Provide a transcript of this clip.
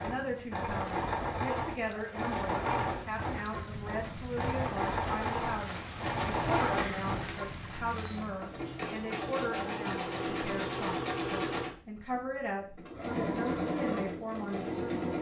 another 2 pounds. Mix together in a mortar. 1/2 ounce of red Peruvian bark finely powdered, 1/4 ounce of powdered myrrh, and 1/4 ounce of prepared chocolate. And cover it up. Let it roast again before morning service.